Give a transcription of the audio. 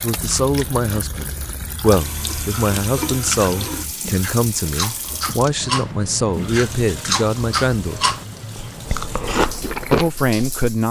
with the soul of my husband. Well, if my husband's soul can come to me, why should not my soul reappear to guard my granddaughter? Purple Frame could not